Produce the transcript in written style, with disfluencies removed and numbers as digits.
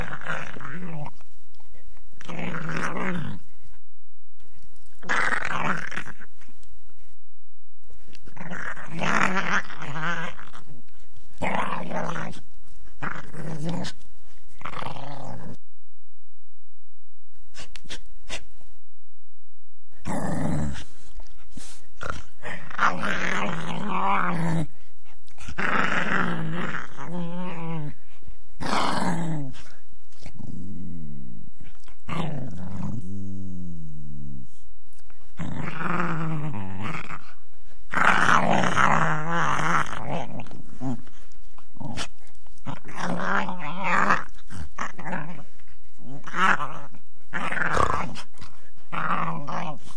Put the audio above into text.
(no speech)